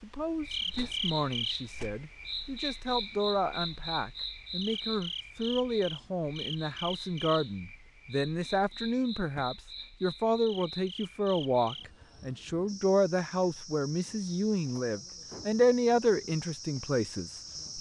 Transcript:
Suppose this morning, she said, you just help Dora unpack and make her thoroughly at home in the house and garden. Then this afternoon, perhaps, your father will take you for a walk and show Dora the house where Mrs. Ewing lived and any other interesting places.